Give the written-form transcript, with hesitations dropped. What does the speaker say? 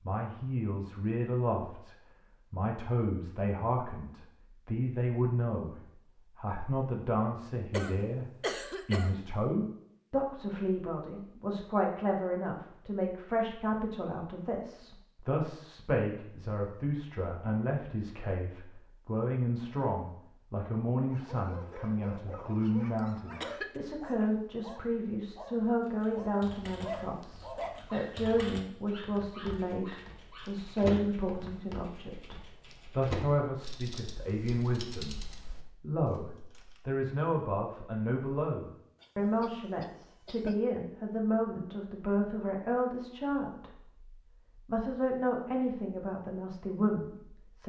My heels reared aloft, my toes they hearkened, thee they would know. Hath not the dancer his ear in his toe? Dr. Fleabody was quite clever enough to make fresh capital out of this. Thus spake Zarathustra, and left his cave, glowing and strong, like a morning sun coming out of gloomy mountains. This occurred just previous to her going down to Manor Cross. That journey which was to be made was so important an object. Thus, however, speaketh avian wisdom. Lo, there is no above and no below. A marchioness to be in at the moment of the birth of her eldest child. But I don't know anything about the nasty woman,